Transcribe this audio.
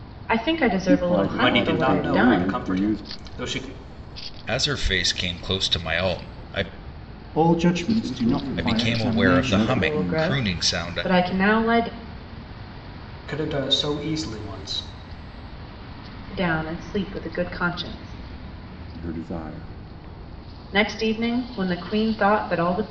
I think I deserve a little honey for what I've done. As her face came close to my own, all judgments do not I became aware of the humming, crooning sound. But I can now lie could have done it so easily once. Down and sleep with a good conscience. Her desire. Next evening, when the Queen thought that all the